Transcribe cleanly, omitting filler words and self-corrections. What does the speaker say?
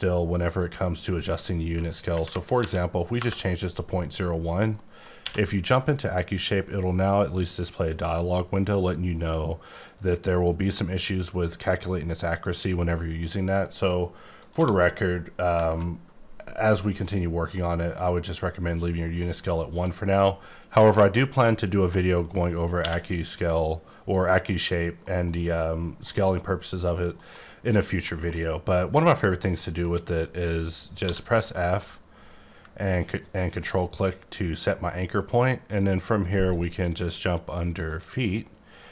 still whenever it comes to adjusting the unit scale. So for example, if we just change this to 0.01, if you jump into AccuShape, it'll now at least display a dialog window letting you know that there will be some issues with calculating its accuracy whenever you're using that. So for the record, as we continue working on it, I would just recommend leaving your unit scale at 1 for now. However, I do plan to do a video going over AccuScale or AccuShape and the scaling purposes of it in a future video. But one of my favorite things to do with it is just press F and control click to set my anchor point, and then from here we can just jump under feet